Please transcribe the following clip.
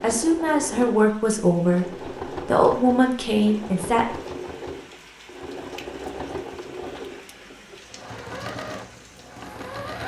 As soon as her work was over, the old woman came and sat